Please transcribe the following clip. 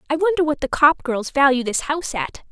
I wonder what the Kopp girls value this house at.